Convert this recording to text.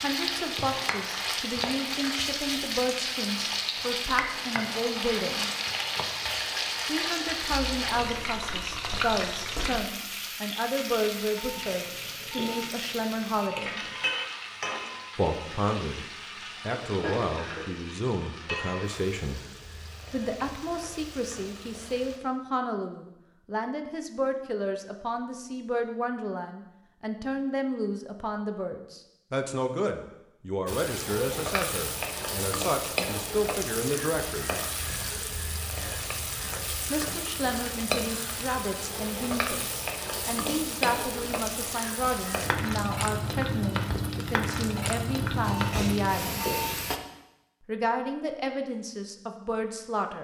Hundreds of boxes to be used in shipping the bird skins were packed in an old building. 300,000 albatrosses, gulls, terns, and other birds were butchered to make a Schlemmer holiday. Bob pondered. After a while, he resumed the conversation. With the utmost secrecy, he sailed from Honolulu, landed his bird killers upon the seabird wonderland, and turned them loose upon the birds. That's no good. You are registered as a censor, and as such, you still figure in the directory. Mr. Schlemmer introduced rabbits and guinea pigs, and these rapidly multiplying rodents now are threatening to consume every plant on the island. Regarding the evidences of bird slaughter,